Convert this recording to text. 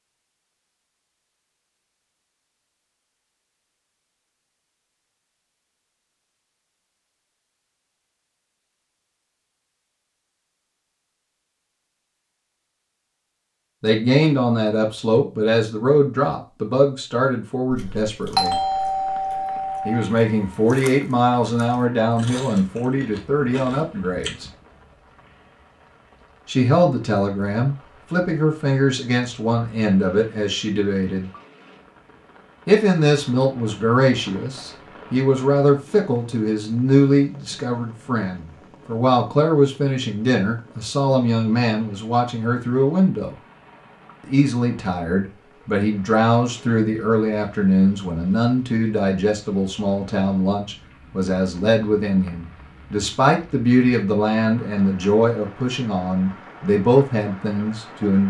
They gained on that upslope, but as the road dropped, the bug started forward desperately. He was making 48 miles an hour downhill and 40 to 30 on upgrades. She held the telegram, flipping her fingers against one end of it as she debated. If in this Milt was veracious, he was rather fickle to his newly discovered friend, for while Claire was finishing dinner, a solemn young man was watching her through a window. Easily tired, but he drowsed through the early afternoons when a none too digestible small-town lunch was as lead within him. Despite the beauty of the land and the joy of pushing on, they both had things to endure.